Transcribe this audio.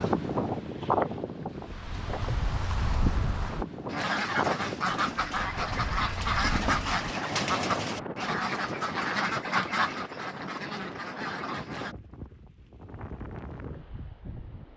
(no speech)